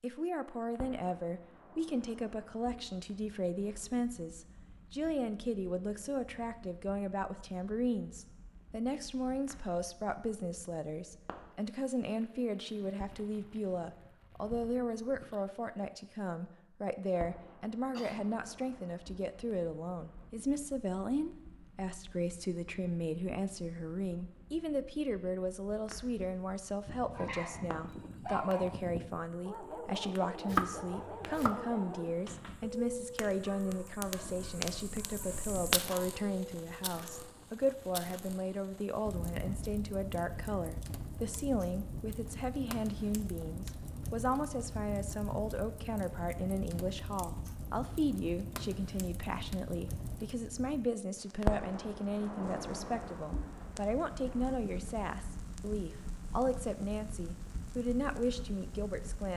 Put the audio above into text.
If we are poorer than ever, we can take up a collection to defray the expenses. Julia and Kitty would look so attractive going about with tambourines. The next morning's post brought business letters, and Cousin Anne feared she would have to leave Beulah, although there was work for a fortnight to come, right there, and Margaret had not strength enough to get through it alone. "Is Miss Savell in?" asked Grace to the trim maid who answered her ring. Even the Peter bird was a little sweeter and more self-helpful just now, thought Mother Carey fondly, as she rocked him to sleep. "Come, come, dears," and Mrs. Carey joined in the conversation as she picked up a pillow before returning to the house. A good floor had been laid over the old one and stained to a dark color. The ceiling, with its heavy hand-hewn beams, was almost as fine as some old oak counterpart in an English hall. "I'll feed you," she continued passionately, "because it's my business to put up and take in anything that's respectable, but I won't take none o' your sass, belief. I'll accept Nancy," who did not wish to meet Gilbert's glance